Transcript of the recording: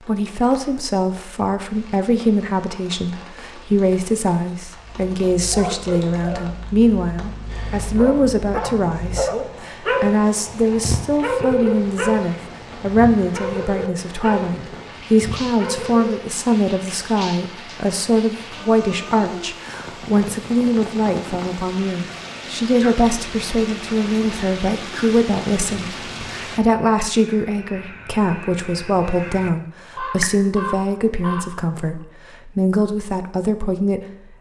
When he felt himself far from every human habitation, he raised his eyes and gazed searchingly around him. Meanwhile, as the moon was about to rise, and as there was still floating in the zenith a remnant of the brightness of twilight, these clouds formed at the summit of the sky a sort of whitish arch, whence a gleam of light fell upon the earth. She did her best to persuade him to remain with her, but he would not listen. And at last she grew angry. Camp, which was well pulled down, assumed a vague appearance of comfort, mingled with that other poignant